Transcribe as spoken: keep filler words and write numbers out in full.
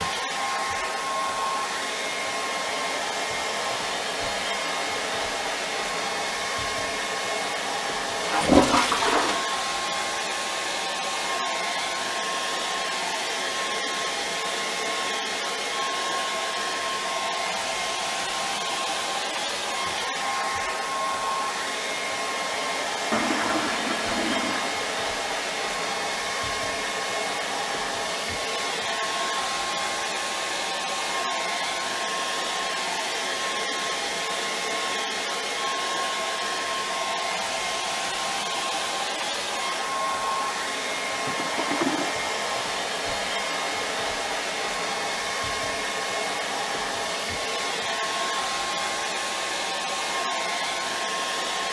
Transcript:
(no speech)